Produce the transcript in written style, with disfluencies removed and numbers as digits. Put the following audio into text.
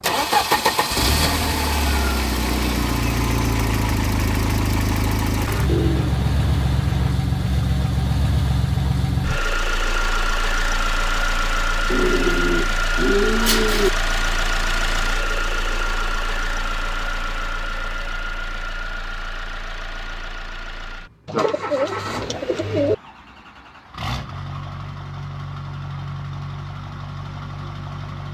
(no speech)